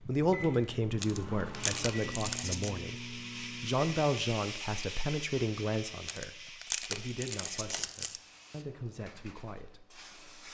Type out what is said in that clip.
When the old woman came to do the work at 7 o'clock in the morning, Jean Valjean cast a penetrating glance on her, but he did not budge with her. He commanded Cosette to be quiet.